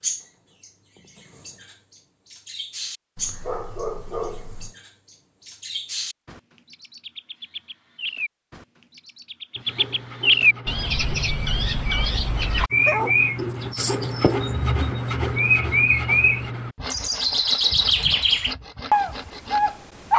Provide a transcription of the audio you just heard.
(no speech)